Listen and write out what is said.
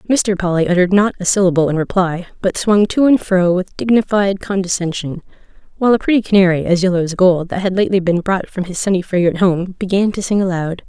Mr. Polly uttered not a syllable in reply, but swung to and fro with dignified condescension, while a pretty canary, as yellow as gold, that had lately been brought from his sunny fragrant home, began to sing aloud.